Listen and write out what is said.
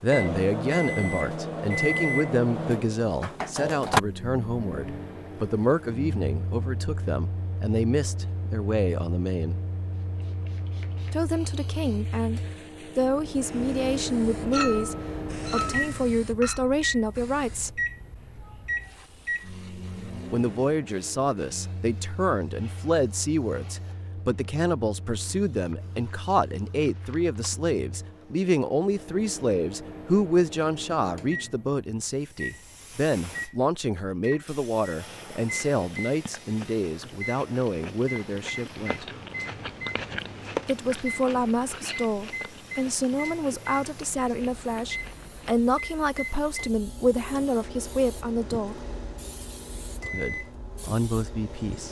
Then they again embarked, and taking with them the gazelle, set out to return homeward. But the murk of evening overtook them, and they missed their way on the main. Tell them to the king, and, though his mediation with Louis, obtain for you the restoration of your rights. When the voyagers saw this, they turned and fled seawards, but the cannibals pursued them and caught and ate 3 of the slaves, leaving only 3 slaves, who with Janshah reached the boat in safety. Then, launching her, made for the water, and sailed nights and days without knowing whither their ship went. It was before La Masque's door, and Sir Norman was out of the saddle in a flash, and knocking like a postman with the handle of his whip on the door. Good. On both be peace.